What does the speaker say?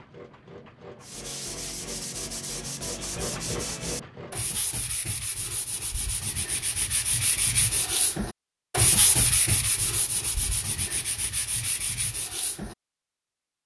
(no speech)